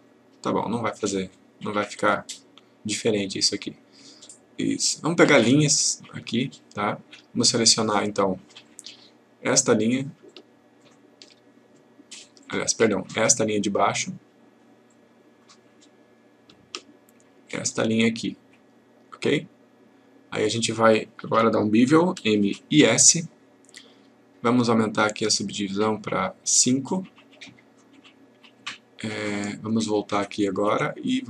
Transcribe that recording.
Tá bom, não vai ficar diferente isso aqui. Isso. Vamos pegar linhas aqui, tá? Vamos selecionar então esta linha. Aliás, perdão, esta linha de baixo. Esta linha aqui, ok? Aí a gente vai agora dar um bevel, M e S. Vamos aumentar aqui a subdivisão para 5. Vamos voltar aqui agora e